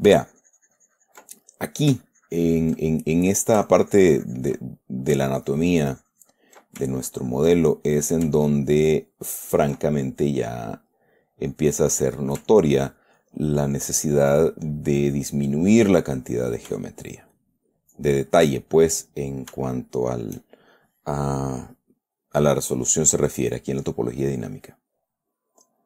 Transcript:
Vea, aquí en esta parte de la anatomía de nuestro modelo es en donde francamente ya empieza a ser notoria la necesidad de disminuir la cantidad de geometría, de detalle, pues, en cuanto a la resolución se refiere aquí en la topología dinámica.